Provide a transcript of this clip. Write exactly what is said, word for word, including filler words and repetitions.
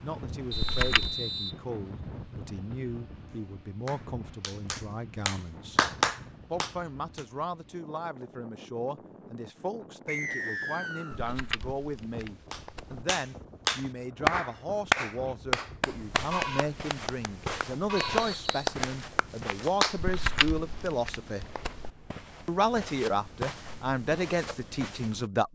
Not that he was afraid of taking cold, but he knew he would be more comfortable in dry garments. Bob found matters rather too lively for him ashore, and his folks think it will quieten him down to go with me. And then you may drive a horse to water, but you cannot make him drink. There's another choice specimen of the Waterbury School of Philosophy. The morality you're after, I'm dead against the teachings of that